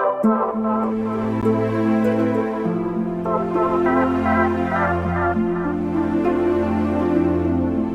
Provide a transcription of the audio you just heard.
(no speech)